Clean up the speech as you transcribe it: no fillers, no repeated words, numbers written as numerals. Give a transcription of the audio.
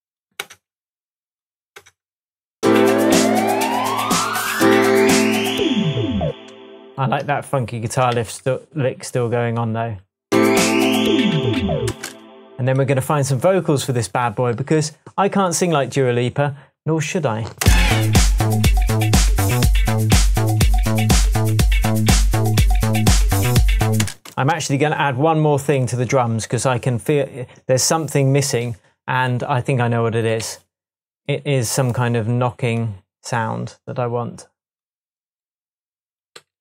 I like that funky guitar lick still going on though. And then we're going to find some vocals for this bad boy because I can't sing like Dua Lipa, nor should I. I'm actually going to add one more thing to the drums because I can feel there's something missing and I think I know what it is. It is some kind of knocking sound that I want.